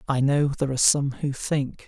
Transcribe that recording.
I know there are some who think